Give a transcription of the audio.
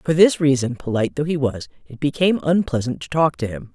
For this reason, polite though he was, it became unpleasant to talk to him.